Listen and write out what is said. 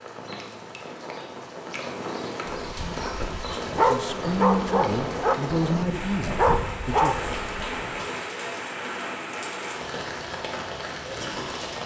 So spending trouble doubles my pain. It's okay.